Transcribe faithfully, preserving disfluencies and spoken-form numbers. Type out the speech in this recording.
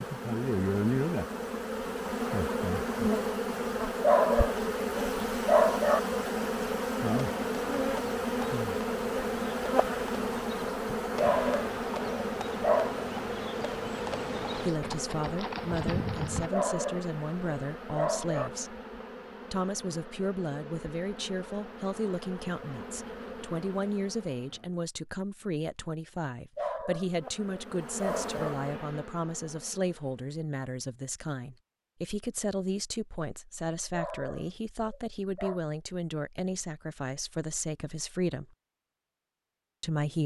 Parlıyor, görünüyor da. He left his father, mother, and seven sisters and one brother, all slaves. Thomas was of pure blood with a very cheerful, healthy-looking countenance, twenty-one years of age, and was to come free at twenty-five, but he had too much good sense to rely upon the promises of slaveholders in matters of this kind. If he could settle these two points satisfactorily, he thought that he would be willing to endure any sacrifice for the sake of his freedom. To my heel.